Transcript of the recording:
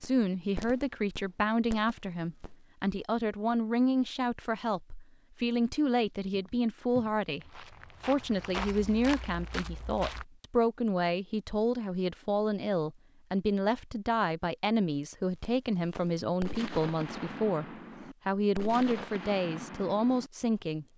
Soon he heard the creature bounding after him, and he uttered one ringing shout for help, feeling too late that he had been foolhardy. Fortunately he was nearer camp than he thought. In his broken way he told how he had fallen ill, and been left to die by enemies who had taken him from his own people months before; how he had wandered for days, till almost sinking,